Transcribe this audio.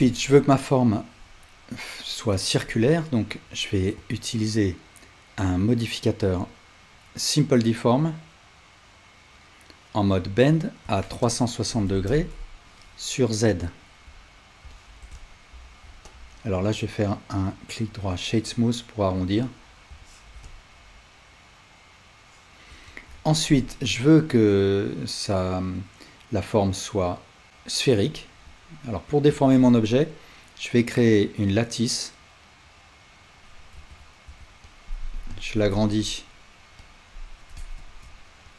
Pitch, je veux que ma forme soit circulaire, donc je vais utiliser un modificateur Simple Deform en mode Bend à 360 degrés sur Z. Alors là, je vais faire un clic droit Shade Smooth pour arrondir. Ensuite, je veux que la forme soit sphérique. Alors pour déformer mon objet, je vais créer une lattice. Je l'agrandis